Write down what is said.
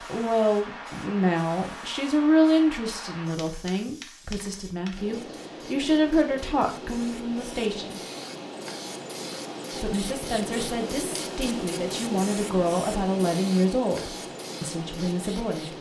Well, Mel, she's a real interesting little thing, persisted Matthew. You should have heard her talk coming from the station. But Mrs. Spencer said distinctly that you wanted a girl about 11 years old, essentially as a boy.